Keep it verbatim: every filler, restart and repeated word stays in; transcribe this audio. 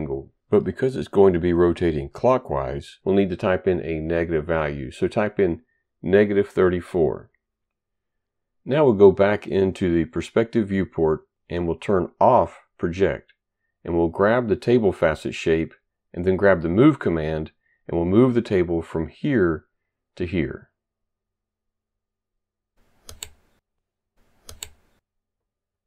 angle. But because it's going to be rotating clockwise, we'll need to type in a negative value. So type in negative thirty-four. Now we'll go back into the perspective viewport and we'll turn off project. And we'll grab the table facet shape and then grab the move command and we'll move the table from here to here.